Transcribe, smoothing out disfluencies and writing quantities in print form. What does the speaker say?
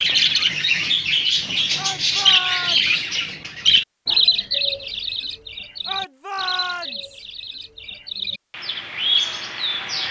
Advance!